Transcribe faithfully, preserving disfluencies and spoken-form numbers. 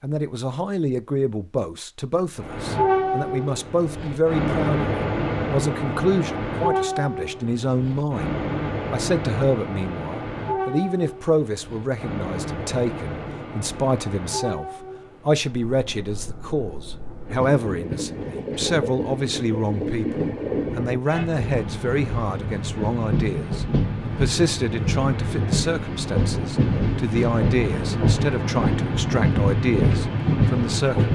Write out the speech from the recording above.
and that it was a highly agreeable boast to both of us, and that we must both be very proud of it, was a conclusion quite established in his own mind. I said to Herbert, meanwhile, that even if Provis were recognised and taken, in spite of himself, I should be wretched as the cause, however innocently, several obviously wrong people, and they ran their heads very hard against wrong ideas, and persisted in trying to fit the circumstances to the ideas instead of trying to extract ideas from the circumstances.